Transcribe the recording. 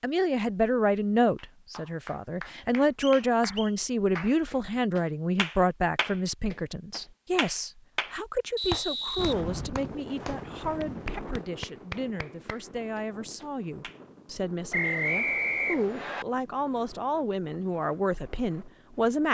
"Amelia had better write a note," said her father, "and let George Osborne see what a beautiful handwriting we have brought back from Miss Pinkerton's." "Yes. How could you be so cruel as to make me eat that horrid pepper dish at dinner the first day I ever saw you?" said Miss Amelia, who, like almost all women who are worth a pin, was a match